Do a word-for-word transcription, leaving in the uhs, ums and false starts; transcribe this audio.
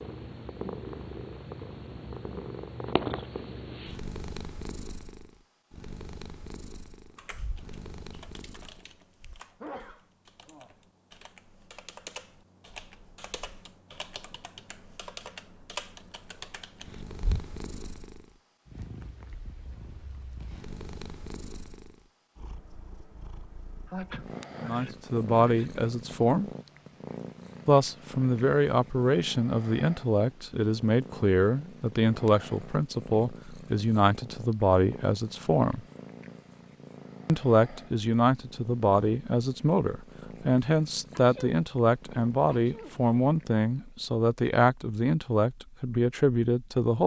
To the body as its form. Thus, from the very operation of the intellect, it is made clear that the intellectual principle is united to the body as its form. Intellect is united to the body as its motor, and hence that the intellect and body form one thing, so that the act of the intellect could be attributed to the whole